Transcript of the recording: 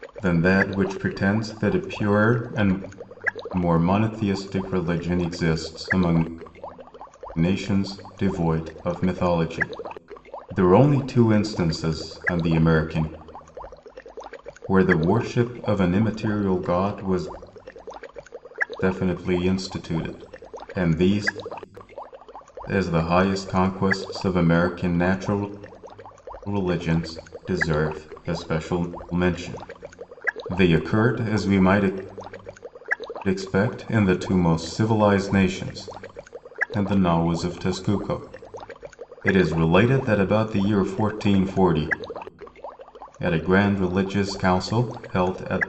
than that which pretends that a pure and more monotheistic religion exists among nations devoid of mythology. There are only 2 instances on the American where the worship of an immaterial god was definitely instituted, and these, as the highest conquests of American natural religions, deserve a special mention. They occurred, as we might expect, in the 2 most civilized nations, and the Nahuas of Texcoco. It is related that about the year 1440, at a grand religious council held at